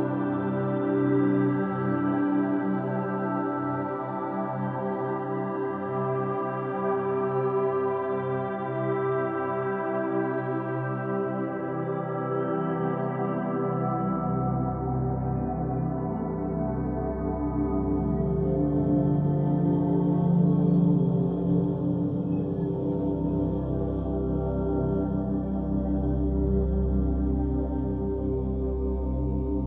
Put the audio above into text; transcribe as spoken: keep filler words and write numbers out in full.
(no speech)